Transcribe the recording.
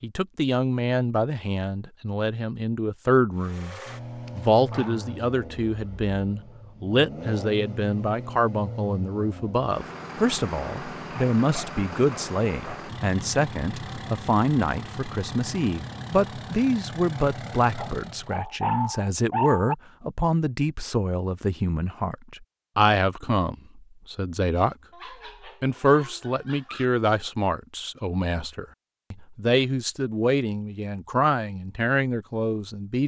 He took the young man by the hand and led him into a third room, vaulted as the other two had been, lit as they had been by carbuncle in the roof above. First of all, there must be good sleighing, and second, a fine night for Christmas Eve. But these were but blackbird scratchings, as it were, upon the deep soil of the human heart. "I have come," said Zadok, "and first let me cure thy smarts, O master." They who stood waiting began crying and tearing their clothes and beating